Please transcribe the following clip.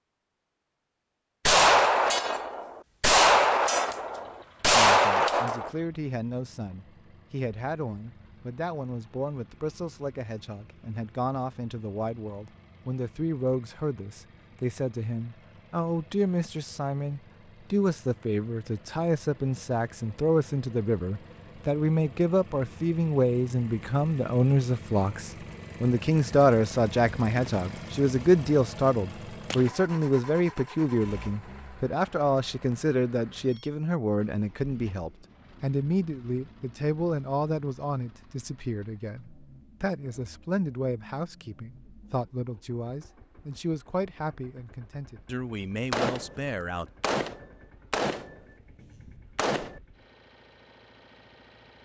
Monica was declared he had no son. He had had one, but that one was born with bristles like a hedgehog, and had gone off into the wide world. When the three rogues heard this, they said to him, "Oh, dear Mr. Simon, do us the favour to tie us up in sacks and throw us into the river, that we may give up our thieving ways and become the owners of flocks." When the king's daughter saw Jack my Hedgehog, she was a good deal startled, for he certainly was very peculiar looking, but after all she considered that she had given her word and it couldn't be helped. And immediately the table and all that was on it disappeared again. "That is a splendid way of housekeeping," thought Little Two Eyes, and she was quite happy and contented. We may well spare out